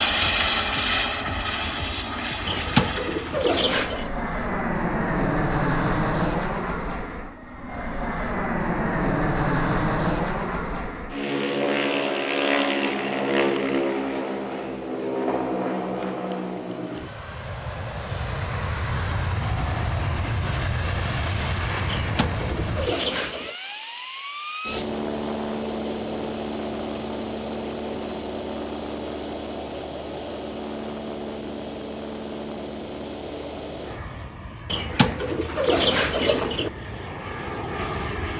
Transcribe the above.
(no speech)